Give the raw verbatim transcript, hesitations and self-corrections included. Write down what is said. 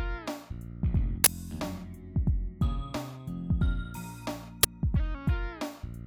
(no speech)